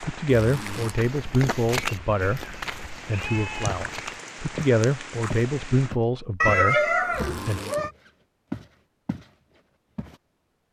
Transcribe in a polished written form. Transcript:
Put together 4 tablespoonfuls of butter and 2 of flour. Put together 4 tablespoonfuls of butter and